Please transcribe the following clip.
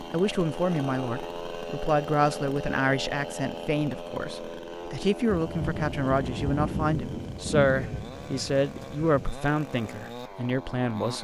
"I wish to inform you, my lord," replied Grosler with an Irish accent, feigned of course, "that if you are looking for Captain Rogers, you will not find him." "Sir," he said, "you are a profound thinker, and your plan was